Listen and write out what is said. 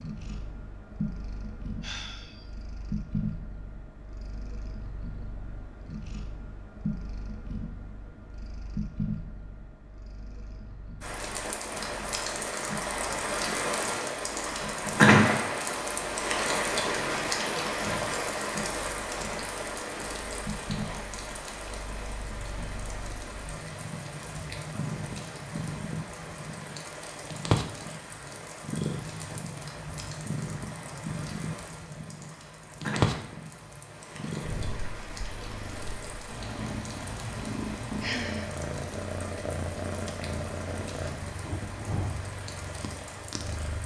(no speech)